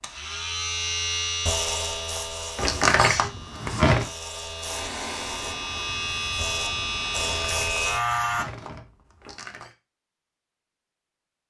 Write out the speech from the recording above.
(no speech)